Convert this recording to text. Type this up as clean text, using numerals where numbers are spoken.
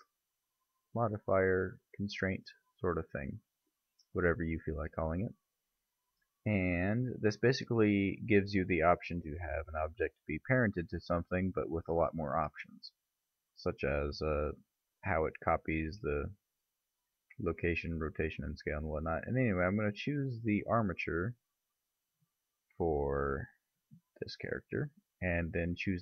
modifier, constraint sort of thing, whatever you feel like calling it. And this basically gives you the option to have an object be parented to something, but with a lot more options, such as how it copies the location, rotation, and scale and whatnot. And anyway, I'm going to choose the armature for this character, and then choose